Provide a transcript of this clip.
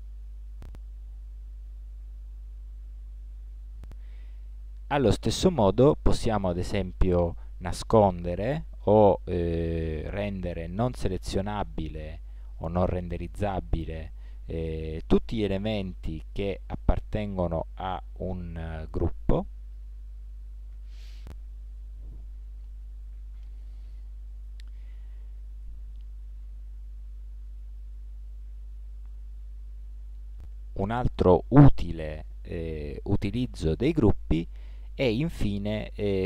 Allo stesso modo possiamo ad esempio nascondere o rendere non selezionabile o non renderizzabile tutti gli elementi che appartengono a un gruppo. Un altro utile utilizzo dei gruppi è infine